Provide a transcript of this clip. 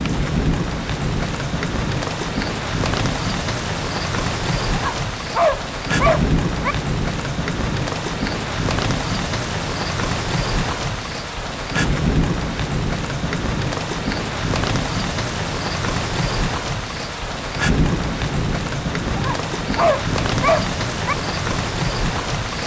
(no speech)